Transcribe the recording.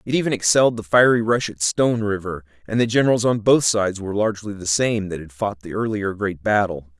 It even excelled the fiery rush at Stone River, and the generals on both sides were largely the same that had fought the earlier great battle.